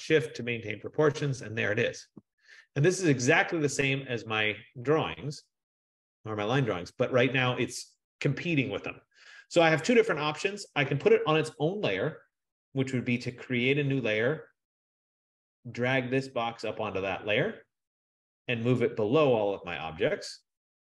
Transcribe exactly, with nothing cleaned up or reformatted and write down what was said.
shift to maintain proportions, and there it is. And this is exactly the same as my drawings, or my line drawings, but right now it's competing with them. So I have two different options. I can put it on its own layer, which would be to create a new layer, drag this box up onto that layer, and move it below all of my objects.